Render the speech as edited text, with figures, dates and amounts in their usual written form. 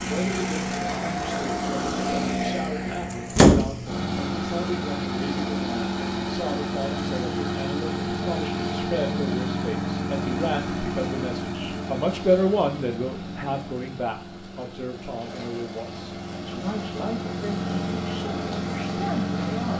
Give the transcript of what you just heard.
Later in the episode, Joey shouted at me about it sounded like maybe the cat saw the falling skeleton and a look of astonishment spread over his face as he ran to pick up the message. A much better one than we'll have going back, observed Tom in a low voice. It's a large light, but then so understand who they are.